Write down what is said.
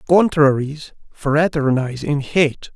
contraries fraternize in hate.